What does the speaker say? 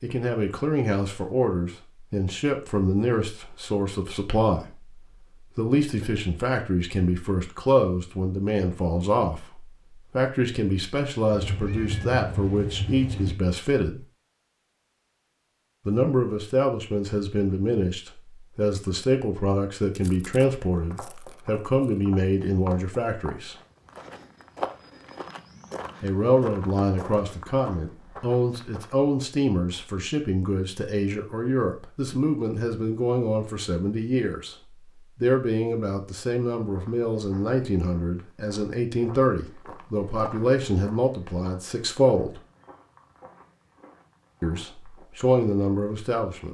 It can have a clearinghouse for orders and ship from the nearest source of supply. The least efficient factories can be first closed when demand falls off. Factories can be specialized to produce that for which each is best fitted. The number of establishments has been diminished as the staple products that can be transported have come to be made in larger factories. A railroad line across the continent owns its own steamers for shipping goods to Asia or Europe. This movement has been going on for 70 years, there being about the same number of mills in 1900 as in 1830, though population had multiplied 6-fold, showing the number of establishments.